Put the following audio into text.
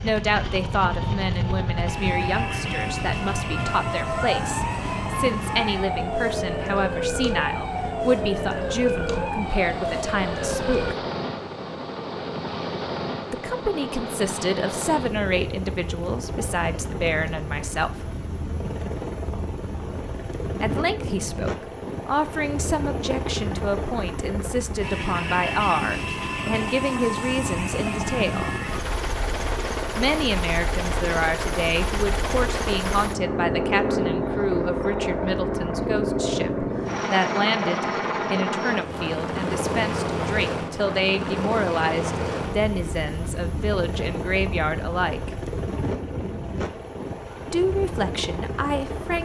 No doubt they thought of men and women as mere youngsters that must be taught their place, since any living person, however senile, would be thought juvenile compared with a timeless spook. The company consisted of 7 or 8 individuals, besides the Baron and myself. At length he spoke, offering some objection to a point insisted upon by R, and giving his reasons in detail. Many Americans there are today who would court being haunted by the captain and crew of Richard Middleton's ghost ship that landed in a turnip field and dispensed drink till they demoralized denizens of village and graveyard alike. Due reflection, I frankly